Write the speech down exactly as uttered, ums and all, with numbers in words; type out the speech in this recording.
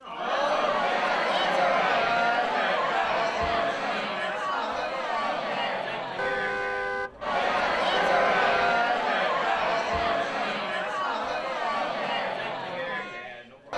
(no speech)